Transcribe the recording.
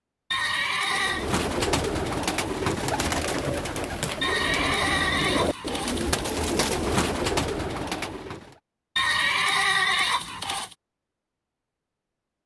(no speech)